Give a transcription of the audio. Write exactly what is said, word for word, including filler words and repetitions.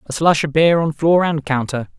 a slush of beer on floor and counter.